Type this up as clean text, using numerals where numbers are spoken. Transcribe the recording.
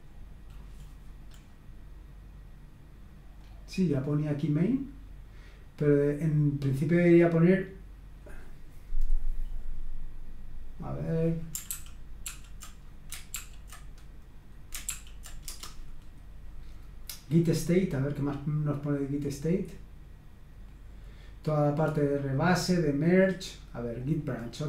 Sí, ya ponía aquí main, pero en principio debería poner, a ver, git state, a ver qué más nos pone de git state. Toda la parte de rebase, de merge, a ver, git branch,